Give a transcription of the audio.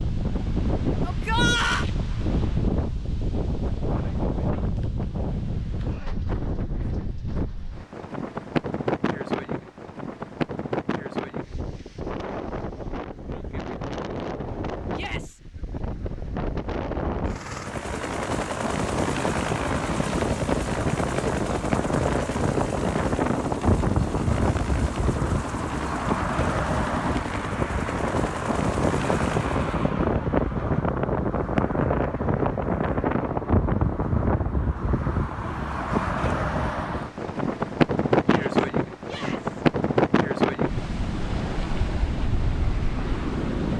Oh God!